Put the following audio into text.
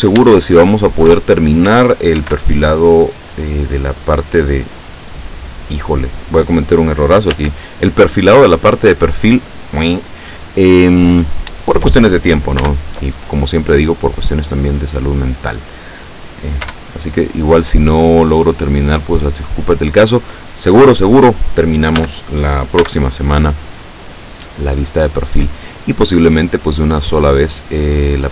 seguro de si vamos a poder terminar el perfilado de la parte de... Híjole, voy a cometer un errorazo aquí. El perfilado de la parte de perfil, por cuestiones de tiempo, ¿no? Y como siempre digo, por cuestiones también de salud mental. Así que igual si no logro terminar, pues las disculpas del caso. Seguro terminamos la próxima semana la vista de perfil. Y posiblemente pues de una sola vez la